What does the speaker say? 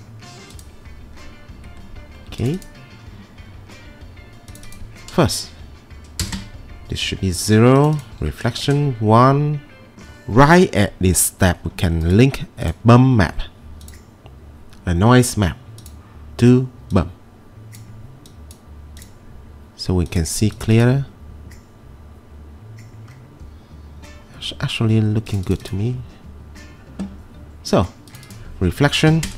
Okay. First, this should be 0, reflection 1. Right at this step, we can link a bump map, a noise map to bump, so we can see clearer. It's actually looking good to me. So, reflection